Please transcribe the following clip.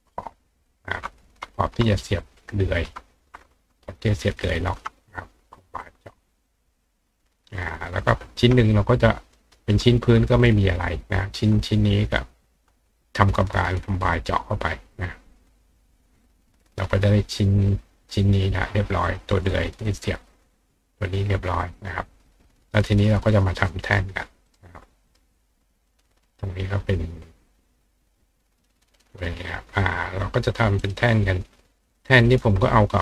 พร้อมที่จะเสียบเดือยล็อกครับเจาะแล้วก็ชิ้นหนึ่งเราก็จะเป็นชิ้นพื้นก็ไม่มีอะไรนะชิ้นนี้ก็ทำกับการคอมไบน์เจาะเข้าไปนะเราก็จะได้ชิ้นนี้นะเรียบร้อยตัวเดือยที่เสียบตัวนี้เรียบร้อยนะครับแล้วทีนี้เราก็จะมาทำแท่นกันนะครับตรงนี้ก็เป็นอะไรครับเราก็จะทำเป็นแท่นกันแท่นที่ผมก็เอากับ